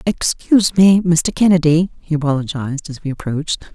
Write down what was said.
"Excuse me, Mr. Kennedy," he apologized as we approached.